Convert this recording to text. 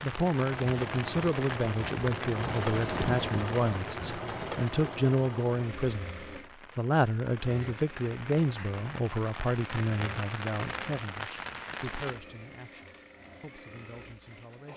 The former gained a considerable advantage at Wakefield over a detachment of royalists, and took General Goring prisoner. The latter obtained a victory at Gainsborough over a party commanded by the gallant Cavendish, who perished in the action. Hopes of indulgence and toleration